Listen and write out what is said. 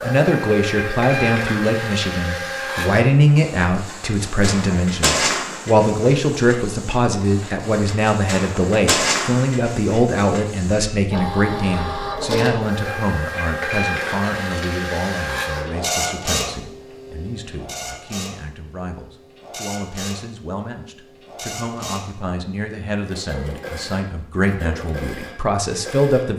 Another glacier plowed down through Lake Michigan, widening it out to its present dimensions, while the glacial drift was deposited at what is now the head of the lake, filling up the old outlet and thus making a great dam. Seattle and Tacoma are at present far in the lead of all others in the race for supremacy, and these two are keen active rivals, to all appearances well matched. Tacoma occupies near the head of the sound a site of great natural beauty. Process filled up the